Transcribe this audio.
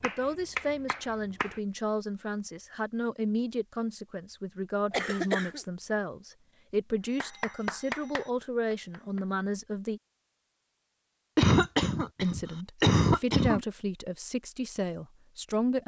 But though this famous challenge between Charles and Francis had no immediate consequence with regard to these monarchs themselves, it produced a considerable alteration on the manners of the incident fitted out a fleet of 60 sail, stronger